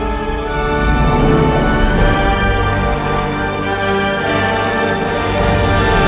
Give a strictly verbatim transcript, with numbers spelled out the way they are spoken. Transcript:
(no speech)